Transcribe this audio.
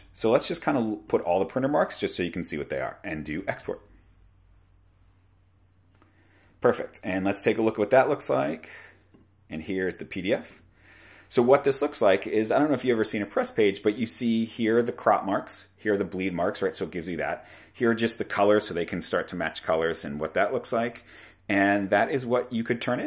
So let's just kind of put all the printer marks just so you can see what they are and do export. Perfect. And let's take a look at what that looks like. And here's the PDF. So what this looks like is, I don't know if you've ever seen a press page, but you see here are the crop marks. Here are the bleed marks, right? So it gives you that. Here are just the colors so they can start to match colors and what that looks like. And that is what you could turn in.